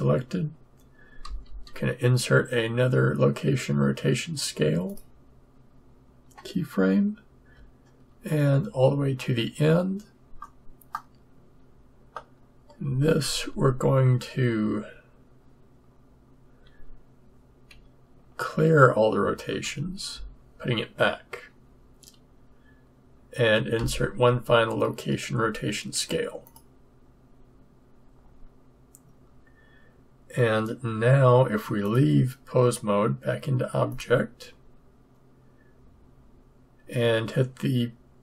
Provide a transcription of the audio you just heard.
selected. Can insert another location rotation scale keyframe and all the way to the end. And this we're going to clear all the rotations, putting it back, and insert one final location rotation scale. And now if we leave pose mode back into object and hit the